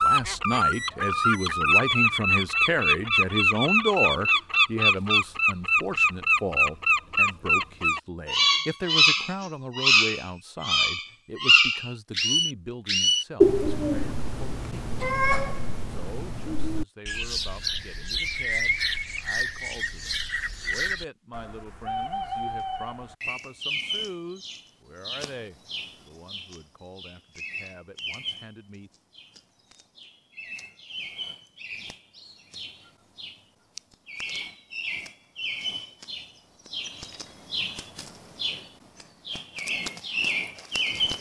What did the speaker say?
Last night, as he was alighting from his carriage at his own door, he had a most unfortunate fall and broke his leg. If there was a crowd on the roadway outside, it was because the gloomy building itself was crammed full of people. So, just as they were about to get into the cab, I called to them. "Wait a bit, my little friends. You have promised Papa some shoes. Where are they?" The one who had called after the cab at once handed me